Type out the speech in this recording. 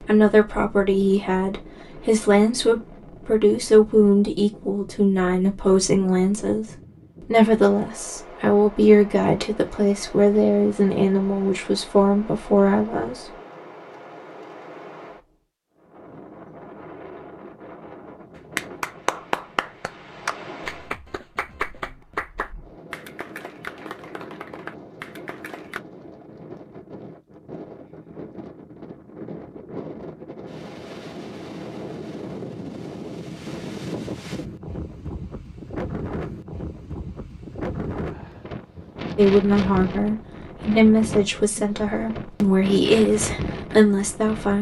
another property he had. His lance would produce a wound equal to 9 opposing lances. Nevertheless, I will be your guide to the place where there is an animal which was formed before I was. They would not harm her, and a message was sent to her, where he is, unless thou find